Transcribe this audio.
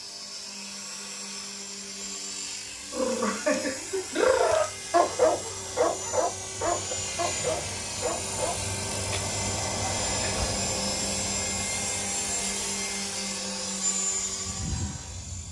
(no speech)